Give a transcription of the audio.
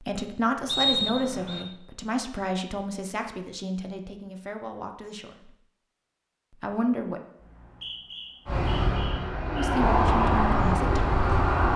and took not the slightest notice of me, but to my surprise she told Mrs. Saxby that she intended taking a farewell walk to the shore. I wonder what...